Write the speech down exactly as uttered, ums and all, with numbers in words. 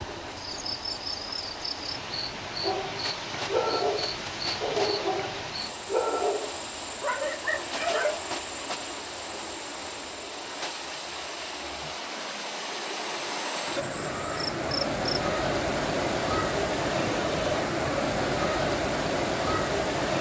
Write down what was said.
(no speech)